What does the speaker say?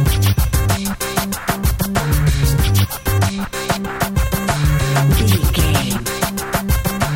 (no speech)